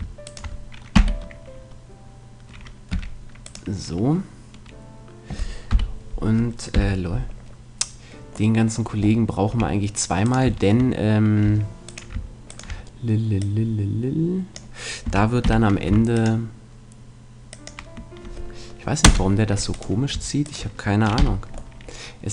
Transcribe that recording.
So. Und, lol. Den ganzen Kollegen brauchen wir eigentlich zweimal, denn, da wird dann am Ende... Ich weiß nicht, warum der das so komisch zieht. Ich habe keine Ahnung.